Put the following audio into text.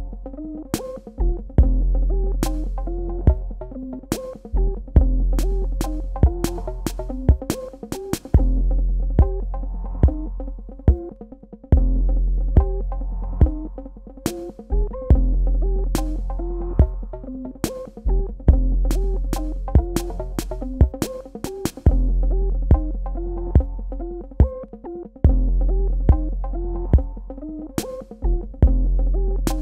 (no speech)